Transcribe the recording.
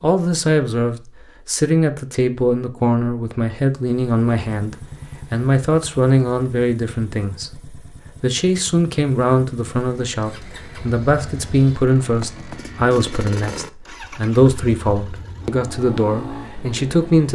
All this I observed, sitting at the table in the corner with my head leaning on my hand, and my thoughts running on very different things. The chase soon came round to the front of the shop, and the baskets being put in first, I was put in next, and those 3 followed. I got to the door, and she took me into